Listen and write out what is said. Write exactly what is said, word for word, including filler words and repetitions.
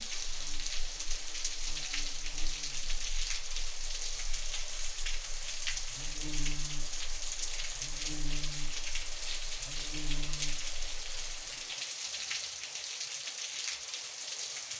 (no speech)